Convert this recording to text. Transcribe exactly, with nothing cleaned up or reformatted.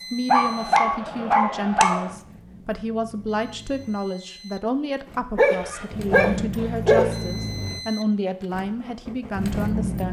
medium of fortitude and gentleness, but he was obliged to acknowledge that only at Uppercross had he learned to do her justice, and only at Lyme had he begun to understand